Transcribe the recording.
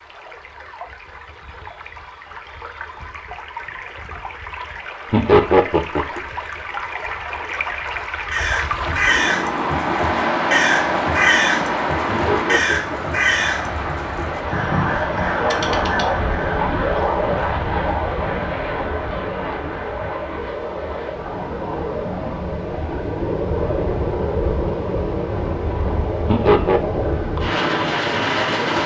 (no speech)